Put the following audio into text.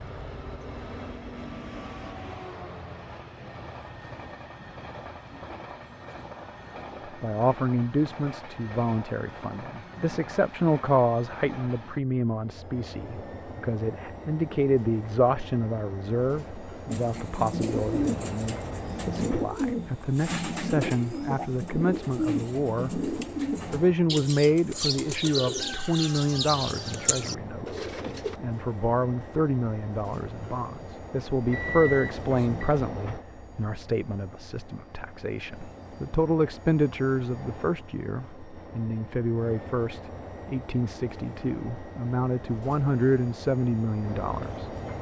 by offering inducements to voluntary funding. This exceptional cause heightened the premium on specie because it indicated the exhaustion of our reserve without the possibility of renewing the supply. At the next session, after the commencement of the war, provision was made for the issue of $20 million in Treasury notes and for borrowing $30 million in bonds. This will be further explained presently in our statement of the system of taxation. The total expenditures of the first year, ending February 1st, 1862, amounted to $170 million.